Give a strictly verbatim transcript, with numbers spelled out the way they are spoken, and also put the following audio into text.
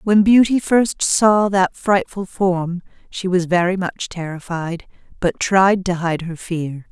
When Beauty first saw that frightful form, she was very much terrified, but tried to hide her fear.